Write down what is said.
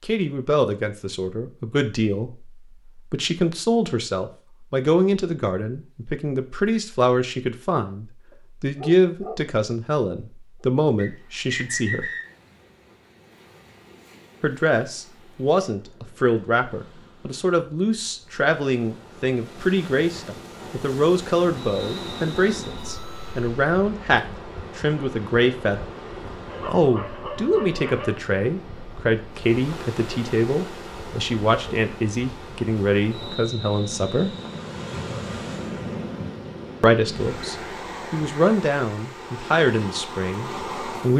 Katie rebelled against this order a good deal, but she consoled herself by going into the garden and picking the prettiest flowers she could find to give to Cousin Helen the moment she should see her. Her dress wasn't a frilled wrapper, but a sort of loose traveling thing of pretty gray stuff with a rose-colored bow and bracelets, and a round hat trimmed with a gray feather. "Oh, do let me take up the tray," cried Katie at the tea table as she watched Aunt Izzy getting ready Cousin Helen's supper. Brightest looks. He was run down and tired in the spring, and we